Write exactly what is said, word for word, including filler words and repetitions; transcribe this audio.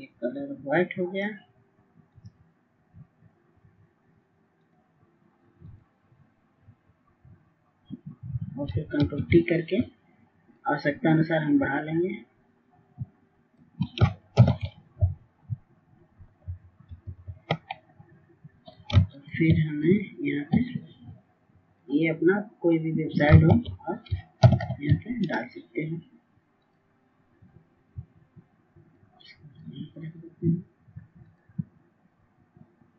Colour white हो गया। और फिर कंट्रोल टी करके आवश्यकता अनुसार हम बढ़ा लेंगे। फिर हमें यहाँ पे ये अपना कोई भी वेबसाइट हो आप यहाँ पे डाल सकते हैं।